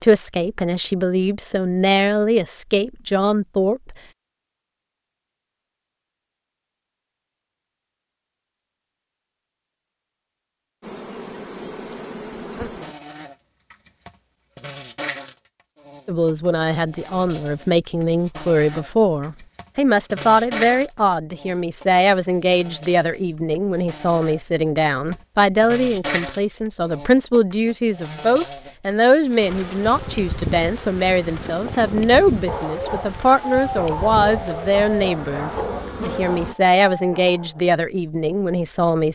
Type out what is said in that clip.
to escape, and as she believed, so narrowly escape John Thorpe. It was when I had the honor of making the inquiry before. He must have thought it very odd to hear me say I was engaged the other evening when he saw me sitting down. Fidelity and complaisance are the principal duties of both, and those men who do not choose to dance or marry themselves have no business with the partners or wives of their neighbors. To hear me say I was engaged the other evening when he saw me